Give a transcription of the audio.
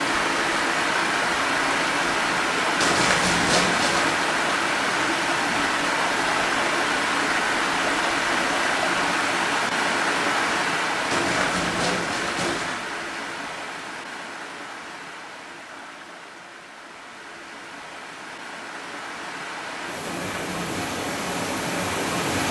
(no speech)